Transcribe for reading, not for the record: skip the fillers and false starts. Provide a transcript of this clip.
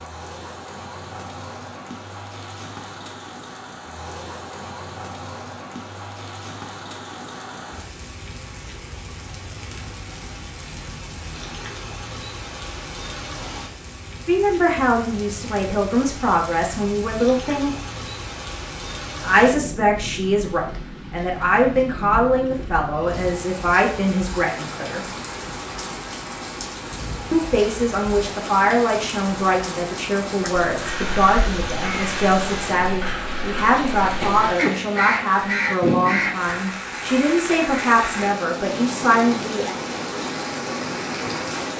Remember how you used to play Pilgrim's Progress when you were a little thing? I suspect she is right, and that I've been coddling the fellow as if I'd been his grandmother. Faces on which the firelight shone brightened at the cheerful words, but darkened again as Gail said sadly, "We haven't got father, and shall not have him for a long time." She didn't say perhaps never, but each silently